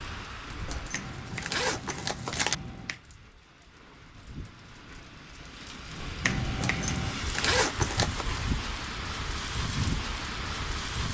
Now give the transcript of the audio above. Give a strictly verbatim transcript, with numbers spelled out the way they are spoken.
(no speech)